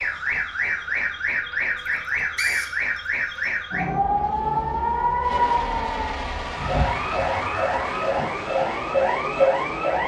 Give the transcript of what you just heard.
(no speech)